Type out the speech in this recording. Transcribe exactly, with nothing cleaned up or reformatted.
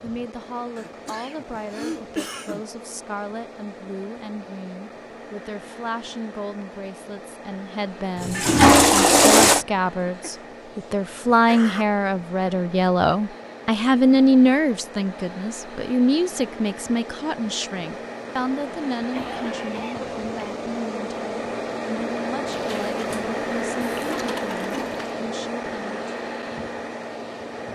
He made the hall look all the brighter with their clothes of scarlet and blue and green, with their flashing golden bracelets and headbands and sword scabbards, with their flying hair of red or yellow. I haven't any nerves, thank goodness, but your music makes my cotton shrink. I found that the nun and the countryman had come back in the meantime, and they were much delighted to listen to me and showed them